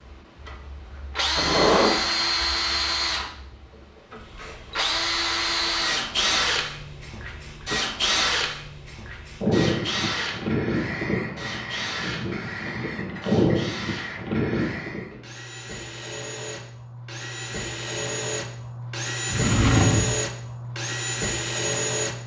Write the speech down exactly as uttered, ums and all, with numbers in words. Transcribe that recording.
(no speech)